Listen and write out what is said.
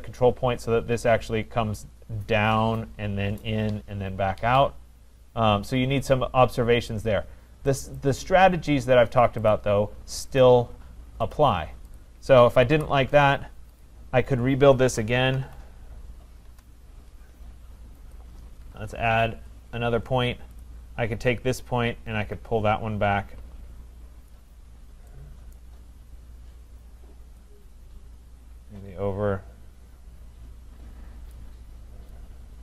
control point so that this actually comes down and then in and then back out. So you need some observations there. The strategies that I've talked about, though, still apply. So if I didn't like that, I could rebuild this again. Let's add another point. I could take this point and I could pull that one back. Maybe over